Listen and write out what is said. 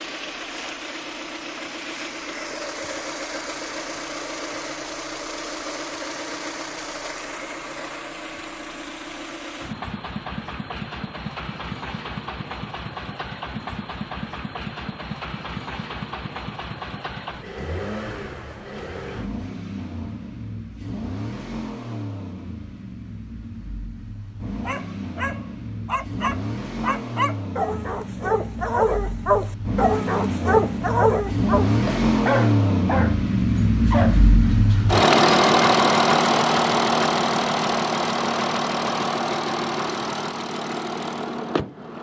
(no speech)